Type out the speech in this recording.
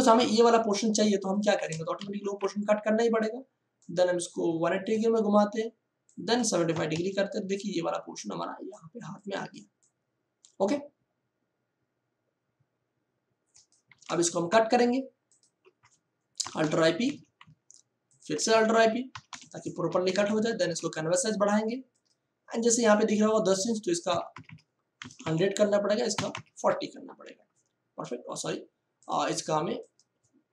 हमें ये वाला पोर्शन चाहिए तो हम क्या करेंगे, तो ऑटोमेटिकली वो पोर्शन कट करना ही पड़ेगा। देन हम इसको 180 डिग्री में घुमाते हैं, देन 75 डिग्री करते हैं। देखिए ये वाला पोर्शन हमारा यहाँ पे हाथ में आ गया। ओके, अब इसको हम कट करेंगे, अल्टर IP, फिर से अल्टर IP, ताकि प्रॉपर्ली कट हो जाए। देन इसको कैनवस साइज बढ़ाएंगे, एंड जैसे यहाँ पे दिख रहा होगा 10 इंच, तो इसका 100 करना पड़ेगा, इसका 40 करना पड़ेगा। परफेक्ट, और सॉरी इसका हमें